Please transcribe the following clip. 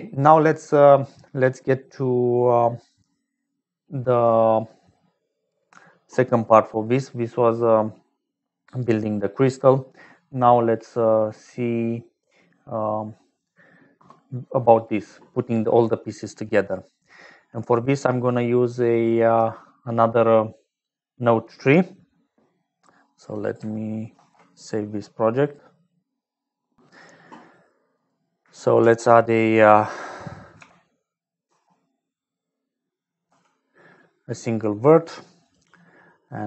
Now let's get to the second part for this. This was building the crystal. Now let's see about this, putting all the pieces together. And for this I'm going to use another node tree. So let me save this project. So let's add a single vert.